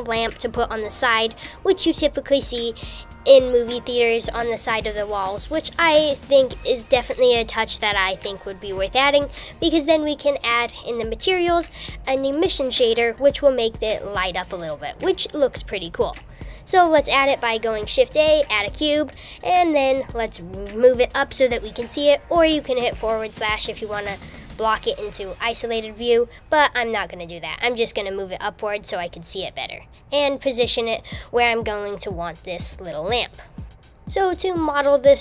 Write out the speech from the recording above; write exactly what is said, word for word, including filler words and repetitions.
lamp to put on the side, which you typically see in movie theaters on the side of the walls, which I think is definitely a touch that I think would be worth adding, because then we can add in the materials an emission shader, which will make it light up a little bit, which looks pretty cool. So let's add it by going Shift A, add a cube, and then let's move it up so that we can see it, or you can hit forward slash if you want to block it into isolated view, but I'm not going to do that. I'm just going to move it upward so I can see it better, and position it where I'm going to want this little lamp. So to model this